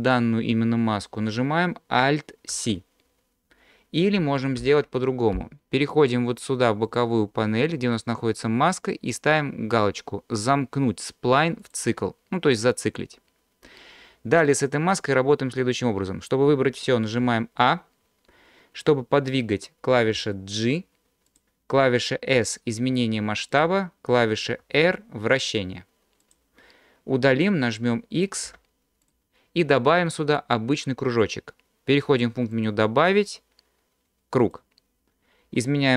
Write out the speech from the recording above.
данную именно маску, нажимаем Alt-C. Или можем сделать по-другому. Переходим вот сюда в боковую панель, где у нас находится маска, и ставим галочку «Замкнуть сплайн в цикл», то есть зациклить. Далее с этой маской работаем следующим образом. Чтобы выбрать все, нажимаем А. Чтобы подвигать, клавиша G, клавиша S – изменение масштаба, клавиша R – вращение. Удалим, нажмем X и добавим сюда обычный кружочек. Переходим в пункт меню «Добавить», круг. Изменяем